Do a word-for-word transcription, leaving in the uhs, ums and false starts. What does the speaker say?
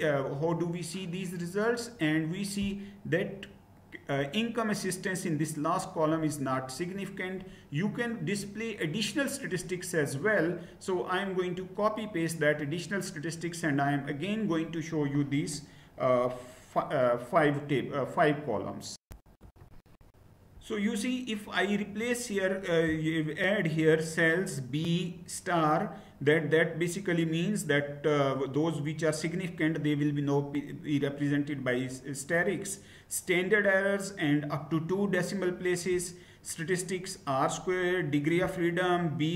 uh, how do we see these results? And we see that uh, income assistance in this last column is not significant. You can display additional statistics as well. So I am going to copy paste that additional statistics, and I am again going to show you these uh, uh, five, tab uh, five columns. So you see, if I replace here, uh, you add here cells B star, that that basically means that uh, those which are significant, they will be now be represented by asterisks. Standard errors and up to two decimal places, statistics, R squared, degree of freedom, B